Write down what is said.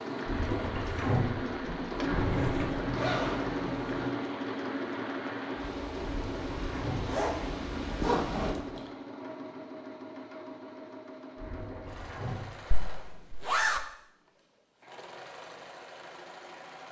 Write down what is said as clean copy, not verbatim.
(no speech)